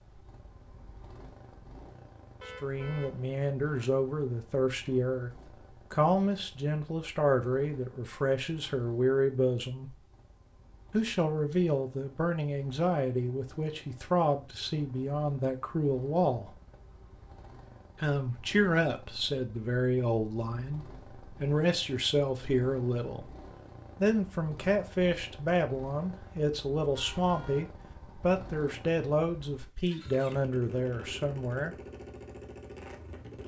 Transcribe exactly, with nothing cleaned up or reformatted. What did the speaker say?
stream that meanders over the thirsty earth, calmest, gentlest artery that refreshes her weary bosom. Who shall reveal the burning anxiety with which he throbbed to see beyond that cruel wall? "Come, cheer up," said the very old lion, "and rest yourself here a little." Then from Catfish to Babylon, it's a little swampy, but there's dead loads of peat down under there somewhere.